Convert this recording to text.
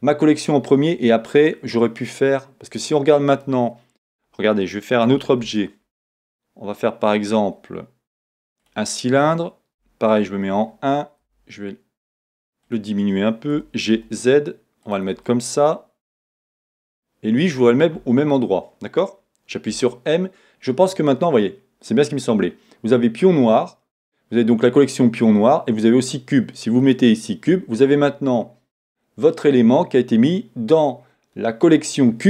ma collection en premier et après j'aurais pu faire, parce que si on regarde maintenant, regardez, je vais faire un autre objet. On va faire par exemple un cylindre, pareil je me mets en 1, je vais le diminuer un peu, GZ, on va le mettre comme ça, et lui je voudrais le mettre au même endroit, d'accord? J'appuie sur M, je pense que maintenant, vous voyez, c'est bien ce qui me semblait. Vous avez pion noir, vous avez donc la collection pion noir, et vous avez aussi cube. Si vous mettez ici cube, vous avez maintenant votre élément qui a été mis dans la collection cube.